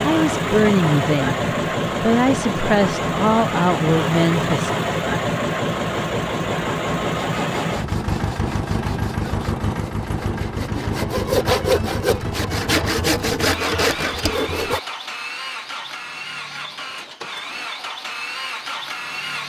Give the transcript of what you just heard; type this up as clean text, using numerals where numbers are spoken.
I was burning within, but I suppressed all outward manifestation.